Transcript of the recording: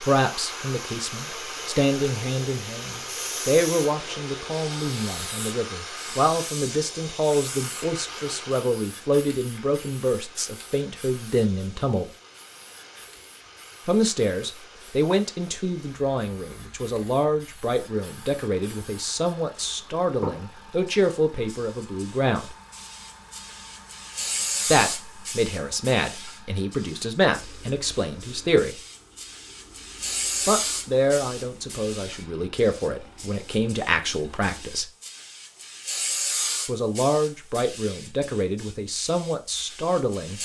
Perhaps from the casement, standing hand in hand, they were watching the calm moonlight on the river, while from the distant halls the boisterous revelry floated in broken bursts of faint-heard din and tumult. From the stairs, they went into the drawing-room, which was a large, bright room, decorated with a somewhat startling, though cheerful paper of a blue ground. That made Harris mad, and he produced his map and explained his theory. But there, I don't suppose I should really care for it when it came to actual practice. It was a large, bright room, decorated with a somewhat startling,